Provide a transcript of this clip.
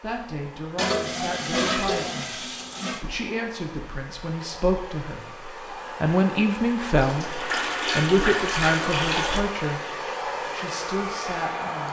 That day Dorota sat very quietly, but she answered the Prince when he spoke to her, and when evening fell, and with it the time for her departure, she still sat on.